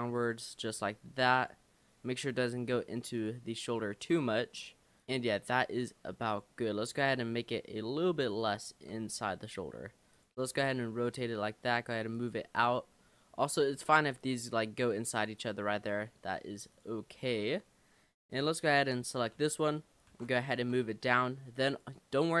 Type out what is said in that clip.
downwards just like that. Make sure it doesn't go into the shoulder too much. And yeah, that is about good. Let's go ahead and make it a little bit less inside the shoulder. Let's go ahead and rotate it like that. Go ahead and move it out. Also, it's fine if these like go inside each other right there. That is okay. And let's go ahead and select this one. We'll go ahead and move it down. Then don't worry